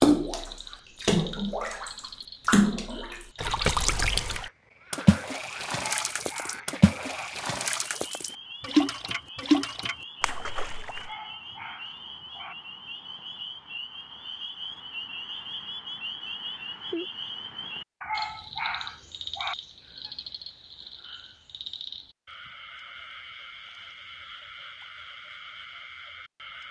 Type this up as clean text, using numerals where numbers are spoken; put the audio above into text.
(no speech)